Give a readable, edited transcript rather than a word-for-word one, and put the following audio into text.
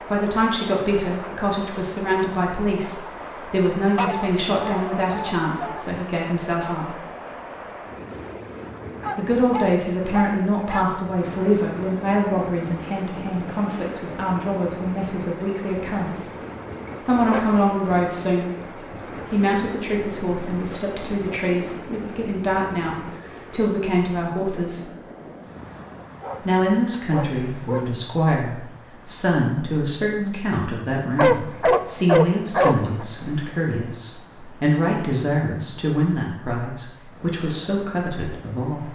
By the time she got better, the cottage was surrounded by police. There was no use being shot down without a chance, so he gave himself up. The good old days have apparently not passed away forever, when mail robberies and hand-to-hand conflicts with armed robbers were matters of weekly occurrence. "Someone will come along the road soon." He mounted the trooper's horse and we slipped through the trees. It was getting dark now, till we came to our horses. Now in this country lived a squire, son to a certain count of that realm, seemly of similes and courteous, and right desirous to win that prize, which was so coveted of all.